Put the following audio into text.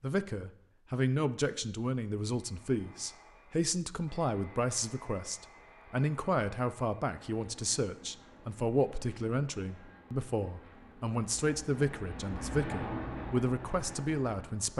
The vicar, having no objection to earning the resultant fees, hastened to comply with Bryce's request and inquired how far back he wanted to search and for what particular entry before, and went straight to the vicarage and its vicar with a request to be allowed to inspect